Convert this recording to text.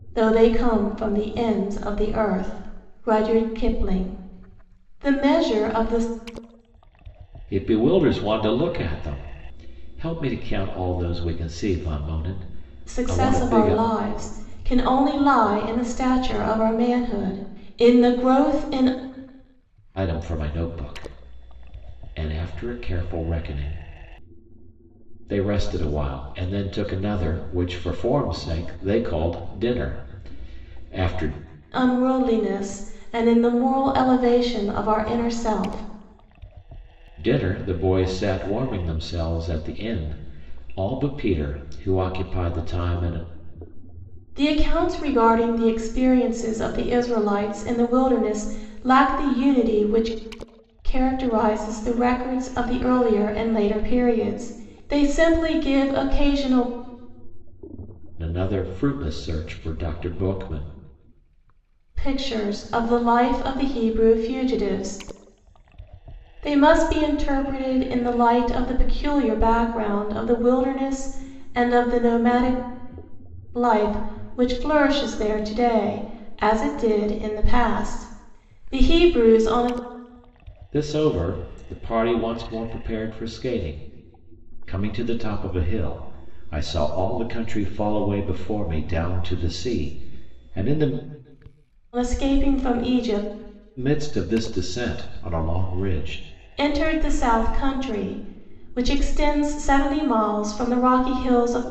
though they come from the ends of the earth. Rudyard Kipling. The measure of the... It bewilders one to look at them. Help me to count all those we can see, Von Bonin. Success of our lives can only lie in the stature of our manhood, in the growth in... Item for my notebook. And after a careful reckoning, they rested a while, and then took another, which for form's sake they called dinner. After unworldliness, and in the moral elevation of our inner self. Dinner, the boys sat warming themselves at the inn, all but Peter, who occupied the time in it. The accounts regarding the experiences of the Israelites in the wilderness lack the unity which characterizes the records of the earlier and later periods. They simply give occasional... Another fruitless search for Dr. Bookman. Pictures of the life of the Hebrew fugitives. They must be interpreted in the light of the peculiar background of the wilderness and of the nomadic life which flourishes there today, as it did in the past. The Hebrews on... This over, the party once more prepared for skating. Coming to the top of a hill, I saw all the country fall away before me down to the sea, and in the... Escaping from Egypt, midst of this descent on a long ridge, entered the South Country, which extends 70 miles from the rocky hills of